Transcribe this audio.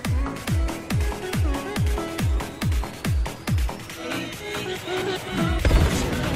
(no speech)